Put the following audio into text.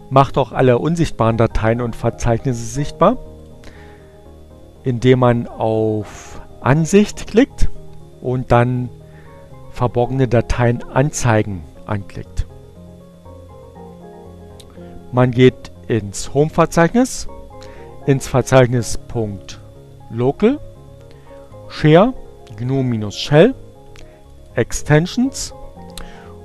macht auch alle unsichtbaren Dateien und Verzeichnisse sichtbar, indem man auf Ansicht klickt und dann verborgene Dateien anzeigen anklickt. Man geht ins Home-Verzeichnis, ins Verzeichnis .local, share, GNU-shell, Extensions